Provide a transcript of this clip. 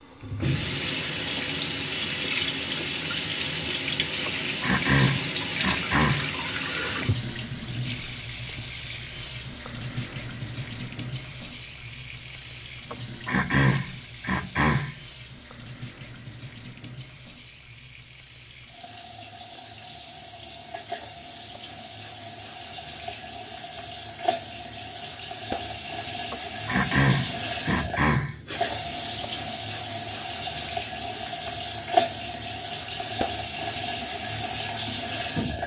(no speech)